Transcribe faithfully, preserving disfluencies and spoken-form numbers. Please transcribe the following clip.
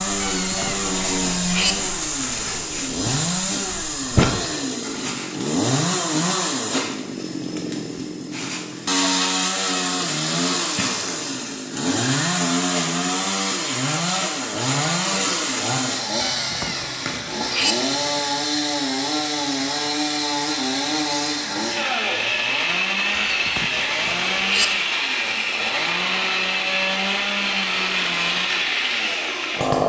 (no speech)